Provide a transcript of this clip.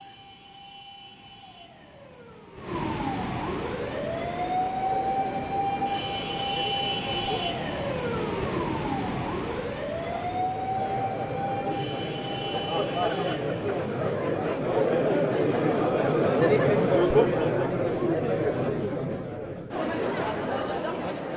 (no speech)